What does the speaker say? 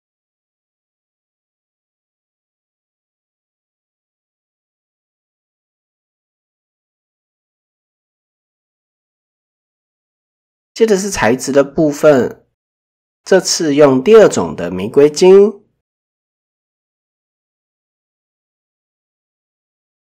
接着是材质的部分，这次用第二种的玫瑰金。